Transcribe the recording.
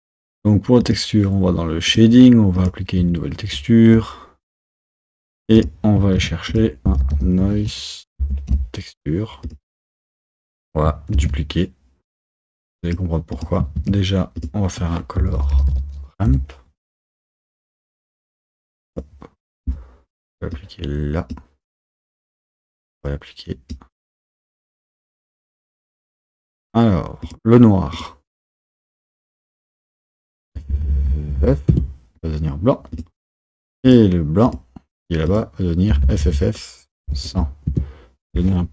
Donc pour la texture, on va dans le shading, on va appliquer une nouvelle texture. Et on va aller chercher un noise texture. On va dupliquer. Vous allez comprendre pourquoi. Déjà, on va faire un color ramp. On va appliquer là. On va appliquer. Alors, le noir. FF va devenir blanc. Et le blanc qui est là-bas va devenir FFF 100.